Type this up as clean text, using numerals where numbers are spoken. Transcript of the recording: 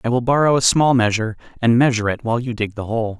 I will borrow a small measure and measure it while you dig the hole.